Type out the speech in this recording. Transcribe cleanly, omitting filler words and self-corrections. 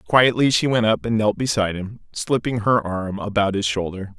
Quietly, she went up and knelt beside him, slipping her arm about his shoulder.